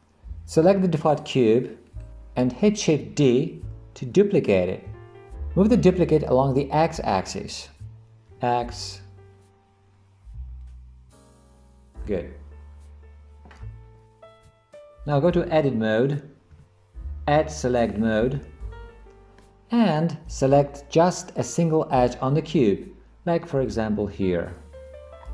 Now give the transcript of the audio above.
Select the default cube and hit Shift D to duplicate it. Move the duplicate along the x-axis. X. Good. Now go to Edit Mode, Add Select Mode, and select just a single edge on the cube, like for example here.